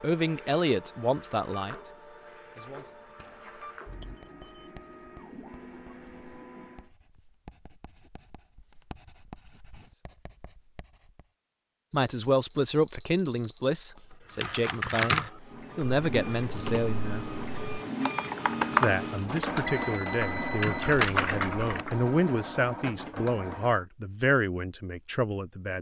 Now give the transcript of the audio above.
Irving Elliott wants that light. Might as well split her up for kindling's bliss, said Jake McLaren. He'll never get men to sailing now. That on this particular day they were carrying a heavy load, and the wind was southeast, blowing hard, the very wind to make trouble at the bad